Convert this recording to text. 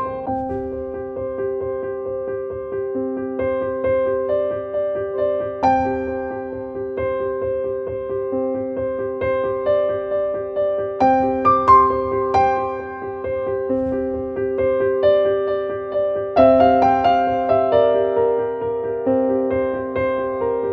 (no speech)